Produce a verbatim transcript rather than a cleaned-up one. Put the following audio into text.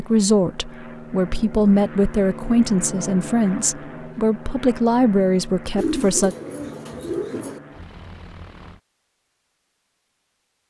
resort where people met with their acquaintances and friends, where public libraries were kept for such